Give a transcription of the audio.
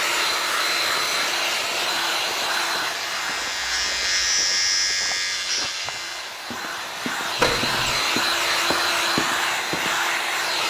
(no speech)